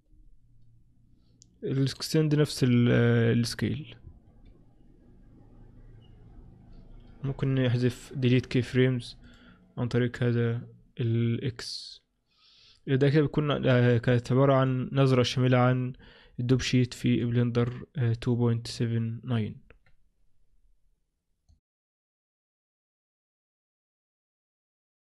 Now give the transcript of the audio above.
الاكستند نفس السكيل. ممكن نحذف delete keyframes عن طريق هذا الاكس. ده كده كانت عبارة عن نظرة شاملة عن الدوب شيت في بلندر 2.79.